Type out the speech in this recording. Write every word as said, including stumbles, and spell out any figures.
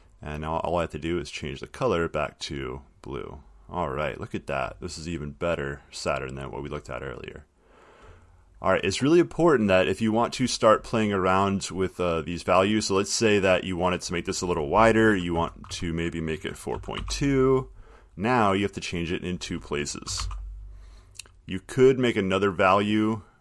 And now all I have to do is change the color back to blue. Alright, look at that. This is even better Saturn than what we looked at earlier. Alright, it's really important that if you want to start playing around with uh, these values, so let's say that you wanted to make this a little wider, you want to maybe make it four point two. Now you have to change it in two places. You could make another value